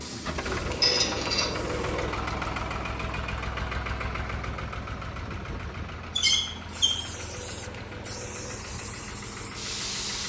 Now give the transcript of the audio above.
(no speech)